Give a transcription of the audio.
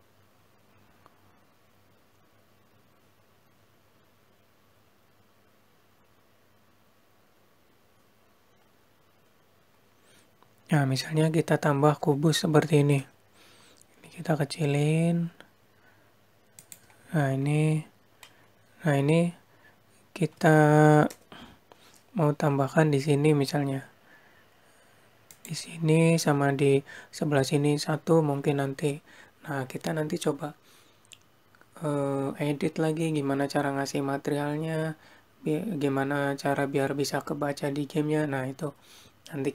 Nah, misalnya kita tambah kubus seperti ini. Ini kita kecilin. Nah, ini kita mau tambahkan di sini misalnya. Di sini sama di sebelah sini 1 mungkin nanti. Nah, kita nanti coba edit lagi gimana cara ngasih materialnya, gimana cara biar bisa kebaca di gamenya. Nah, itu nanti